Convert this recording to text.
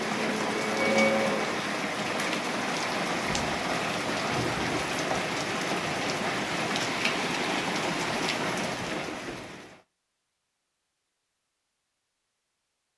(no speech)